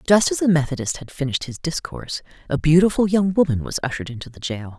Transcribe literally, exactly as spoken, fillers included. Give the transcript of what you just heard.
Just as the Methodist had finished his discourse, a beautiful young woman was ushered into the jail.